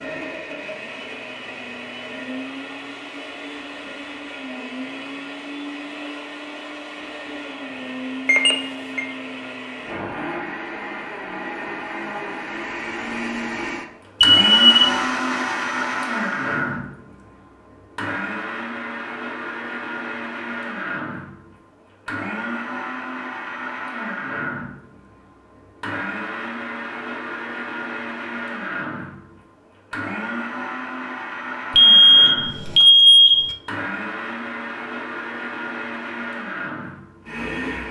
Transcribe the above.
(no speech)